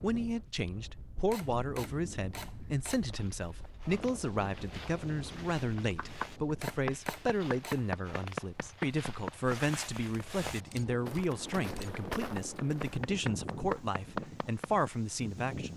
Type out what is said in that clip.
When he had changed, poured water over his head, and scented himself, Nicholas arrived at the governor's rather late, but with the phrase "better late than never" on his lips. Very difficult for events to be reflected in their real strength and completeness amid the conditions of court life and far from the scene of action.